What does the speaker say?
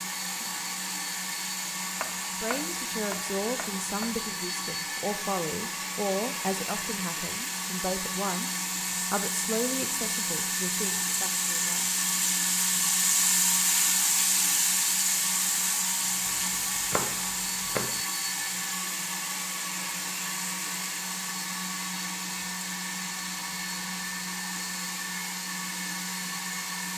Brains which are absorbed in some bit of wisdom or folly, or, as it often happens, in both at once, are but slowly accessible to the things factor in life.